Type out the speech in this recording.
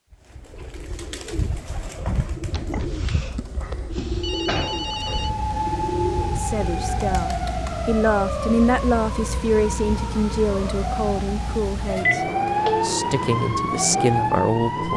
Savage scowl. He laughed, and in that laugh his fury seemed to congeal into a cold and cruel hate. Sticking into the skin of our old